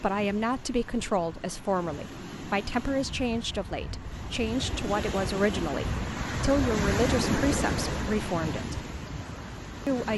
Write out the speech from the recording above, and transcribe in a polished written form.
But I am not to be controlled as formerly. My temper has changed of late, changed to what it was originally, till your religious precepts reformed it.